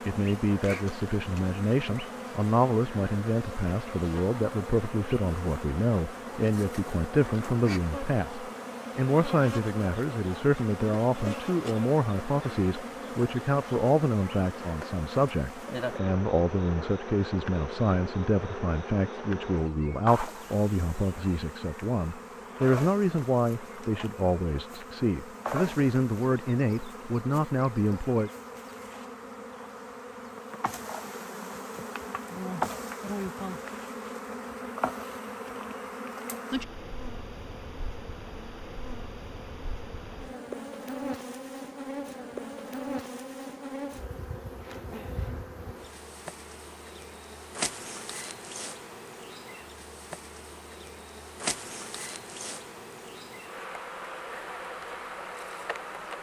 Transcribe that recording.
It may be that with sufficient imagination, a novelist might invent a past for the world that would perfectly fit onto what we know, and yet be quite different from the real past. In more scientific matters, it is certain that there are often 2 or more hypotheses which account for all the known facts on some subject, and although in such cases men of science endeavor to find facts which will rule out all the hypotheses except one, there is no reason why they should always succeed. For this reason, the word innate would not now be employed.